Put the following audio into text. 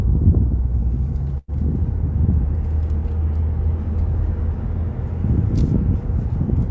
(no speech)